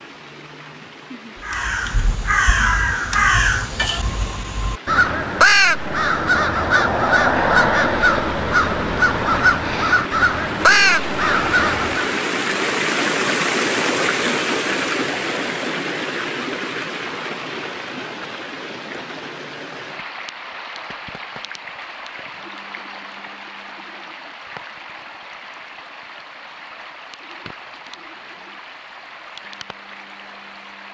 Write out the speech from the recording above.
Mhm.